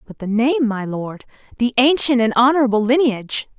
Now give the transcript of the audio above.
But the name, my lord, the ancient and honorable lineage,